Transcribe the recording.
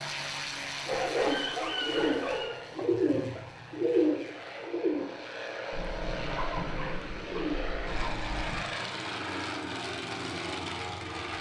(no speech)